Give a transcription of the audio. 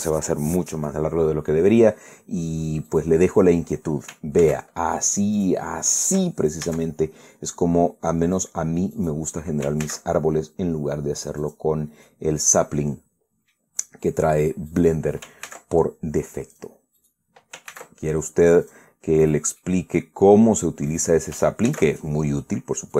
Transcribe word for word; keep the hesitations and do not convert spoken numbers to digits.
se va a hacer mucho más largo de lo que debería y pues le dejo la inquietud. Vea, así, así precisamente es como al menos a mí me gusta generar mis árboles en lugar de hacerlo con el sapling que trae Blender por defecto. ¿Quiere usted que le explique cómo se utiliza ese sapling? Que es muy útil, por supuesto.